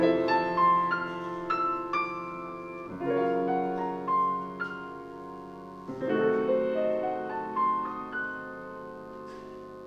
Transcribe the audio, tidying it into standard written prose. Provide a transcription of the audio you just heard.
(no speech)